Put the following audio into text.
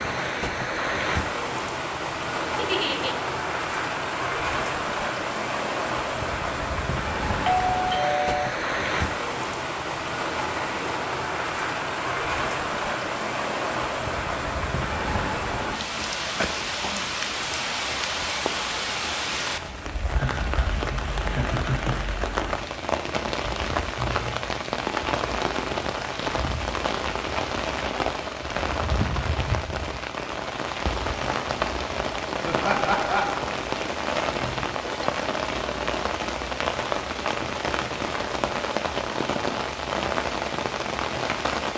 (no speech)